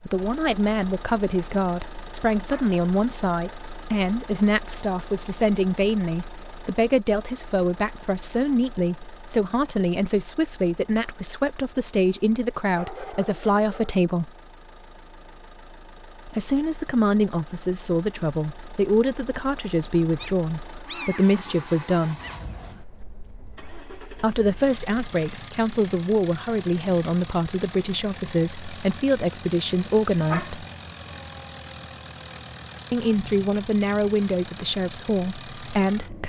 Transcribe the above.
The one-eyed man recovered his guard, sprang suddenly on one side, and, as Nat's staff was descending vainly, the beggar dealt his foe a back thrust so neatly, so heartily, and so swiftly that Nat was swept off the stage into the crowd as a fly off a table. As soon as the commanding officers saw the trouble, they ordered that the cartridges be withdrawn, but the mischief was done. After the first outbreaks, councils of war were hurriedly held on the part of the British officers, and field expeditions organized. In through one of the narrow windows of the sheriff's hall, and,